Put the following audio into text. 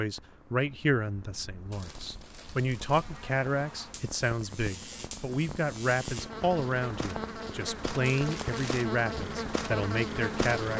right here on the St. Lawrence. When you talk of cataracts, it sounds big, but we've got rapids all around here, just plain everyday rapids that'll make their cataract